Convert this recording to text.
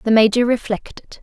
The Major reflected.